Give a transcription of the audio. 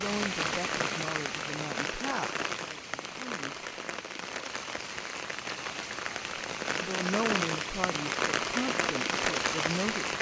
Going to Becca's knowledge of the mountain path. Though no one in the party except Constance was noticed.